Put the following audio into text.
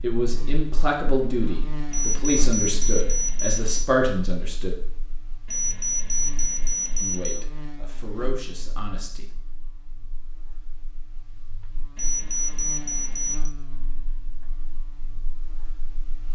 It was implacable duty. The police understood, as the Spartans understood. Wait, a ferocious honesty.